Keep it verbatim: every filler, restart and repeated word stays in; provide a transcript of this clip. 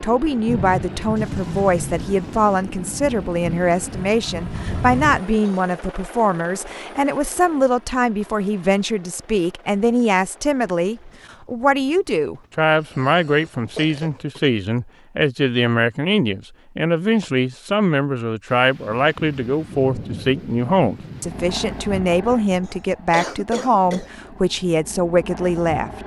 Toby knew by the tone of her voice that he had fallen considerably in her estimation by not being one of the performers, and it was some little time before he ventured to speak, and then he asked timidly, "What do you do?" Tribes migrate from season to season, as did the American Indians, and eventually some members of the tribe are likely to go forth to seek new homes. Sufficient to enable him to get back to the home which he had so wickedly left.